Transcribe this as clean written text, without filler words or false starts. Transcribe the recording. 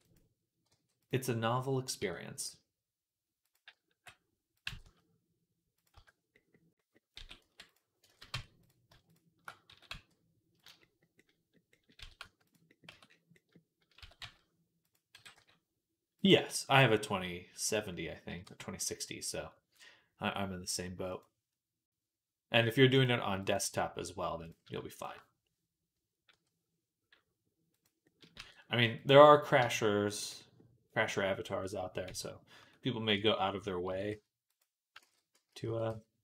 It's a novel experience. Yes, I have a 2070, I think, or 2060, so I'm in the same boat. And if you're doing it on desktop as well, then you'll be fine. I mean, there are crasher avatars out there, so people may go out of their way to